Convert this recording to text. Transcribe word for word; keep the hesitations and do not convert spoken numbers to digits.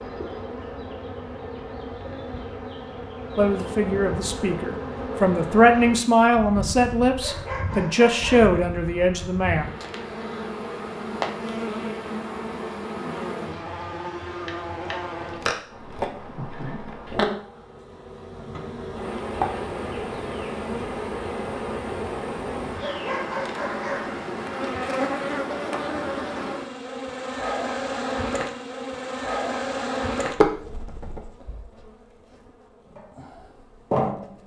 Play with the figure of the speaker. From the threatening smile on the set lips that just showed under the edge of the map.